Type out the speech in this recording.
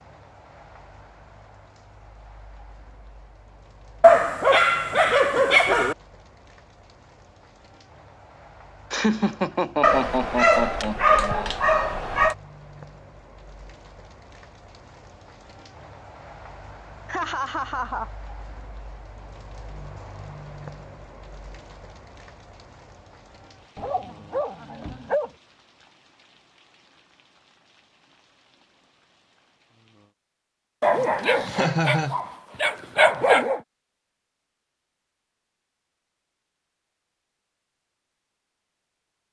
(no speech)